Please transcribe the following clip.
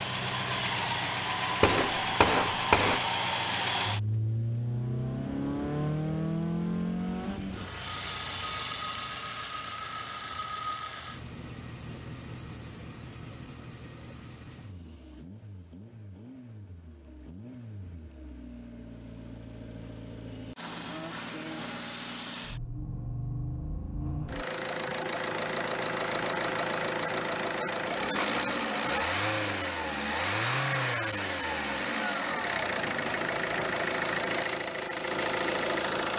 (no speech)